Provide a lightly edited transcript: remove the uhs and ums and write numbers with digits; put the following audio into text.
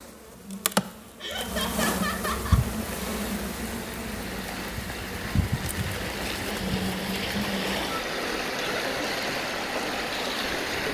(no speech)